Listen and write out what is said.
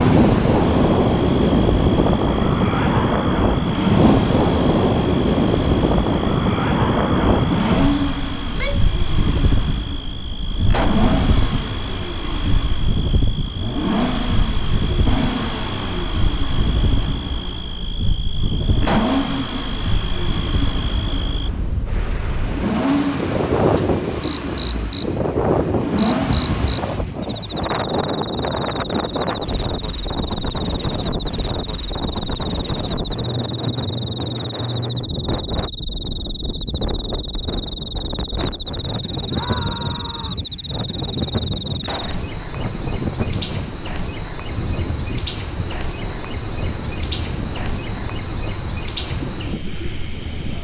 (no speech)